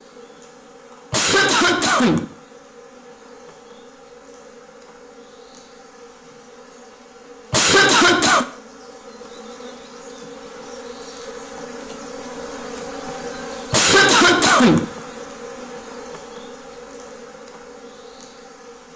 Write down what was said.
(no speech)